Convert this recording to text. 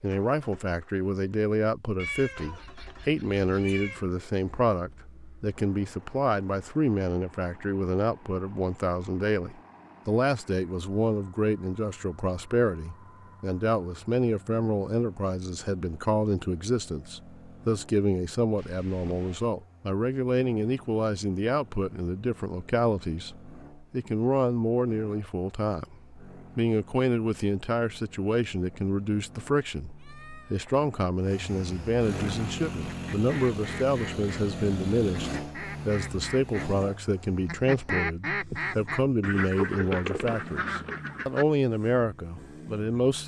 In a rifle factory with a daily output of 50, 8 men are needed for the same product that can be supplied by 3 men in a factory with an output of 1,000 daily. The last date was one of great industrial prosperity, and doubtless many ephemeral enterprises had been called into existence, thus giving a somewhat abnormal result. By regulating and equalizing the output in the different localities, it can run more nearly full-time. Being acquainted with the entire situation, it can reduce the friction. A strong combination has advantages in shipment. The number of establishments has been diminished as the staple products that can be transported have come to be made in larger factories. Not only in America, but in most